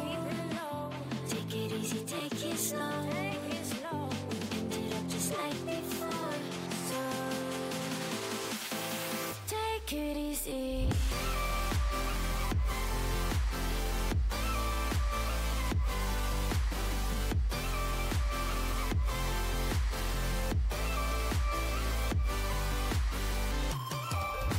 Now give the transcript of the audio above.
Take it easy, take it slow. Ended up just like before, so take it easy.